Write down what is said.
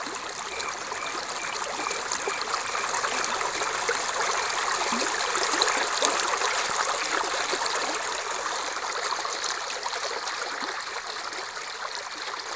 (no speech)